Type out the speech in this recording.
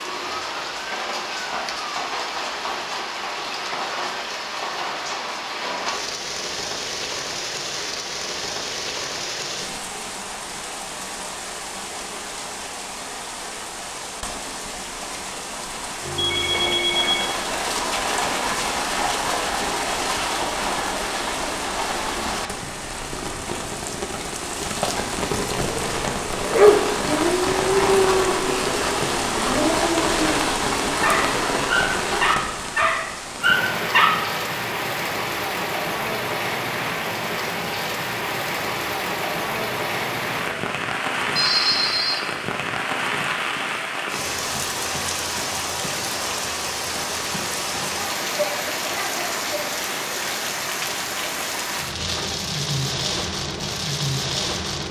(no speech)